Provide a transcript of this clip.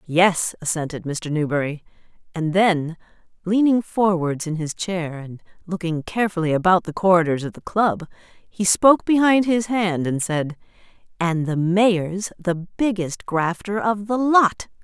"Yes," assented Mr. Newberry, and then, leaning forwards in his chair and looking carefully about the corridors of the club, he spoke behind his hand and said, "And the mayor's the biggest grafter of the lot."